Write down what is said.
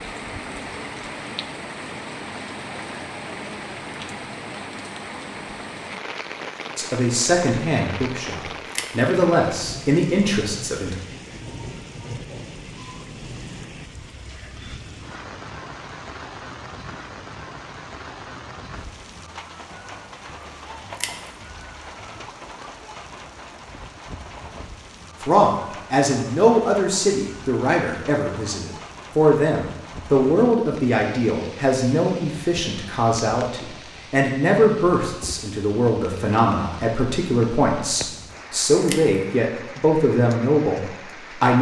Of a second-hand bookshop. Nevertheless, in the interests of it, throng, as in no other city the writer ever visited. For them, the world of the ideal has no efficient causality, and never bursts into the world of phenomena at particular points. So vague, yet both of them noble.